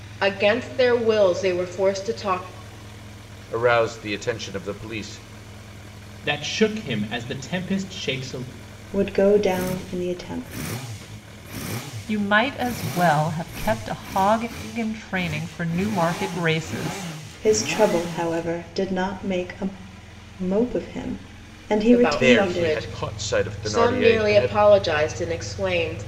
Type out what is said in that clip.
Against their wills, they were forced to talk. Aroused the attention of the police. That shook him as the tempest shakes a... would go down in the attempt. You might as well have kept a hog in training for Newmarket races. His trouble, however, did not make a mope of him, and he retained it. He had caught sight of Thénardier. Some merely apologized and explained